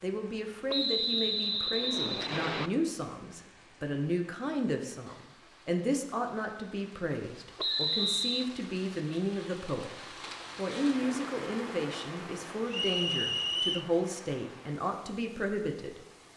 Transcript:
They will be afraid that he may be praising not new songs, but a new kind of song. And this ought not to be praised, or conceived to be the meaning of the poet. For in musical innovation is full of danger to the whole state, and ought to be prohibited.